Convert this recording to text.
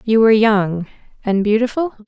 You were young and beautiful?